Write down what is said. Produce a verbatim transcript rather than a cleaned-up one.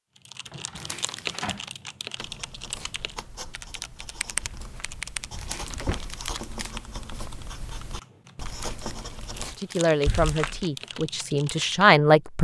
Particularly from her teeth, which seemed to shine like